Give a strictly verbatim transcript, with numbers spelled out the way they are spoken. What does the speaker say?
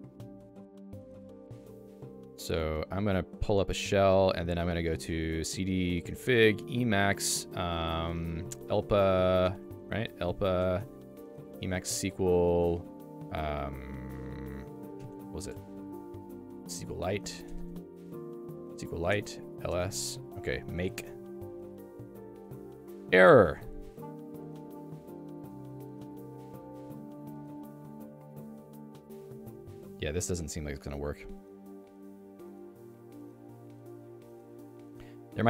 So I'm going to pull up a shell, and then I'm going to go to cd config emacs um, elpa, right? Elpa emacs S Q L, um, what was it? SQLite, SQLite, ls, okay, make error. Yeah, this doesn't seem like it's going to work. There might